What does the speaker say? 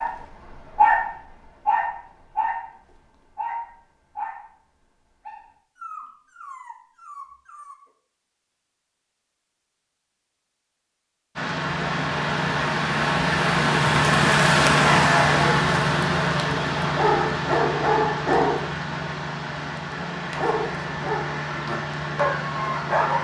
(no speech)